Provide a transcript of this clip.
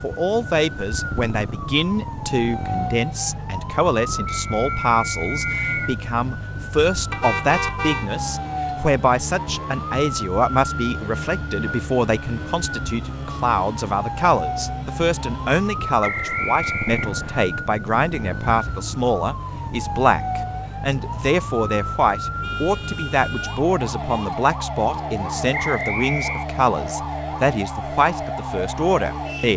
For all vapours, when they begin to condense and coalesce into small parcels, become first of that bigness, whereby such an azure must be reflected before they can constitute clouds of other colours. The first and only colour which white metals take by grinding their particles smaller is black, and therefore their white ought to be that which borders upon the black spot in the centre of the rings of colours, that is, the white of the first order,